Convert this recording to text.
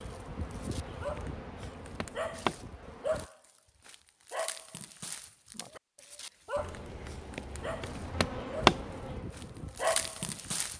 (no speech)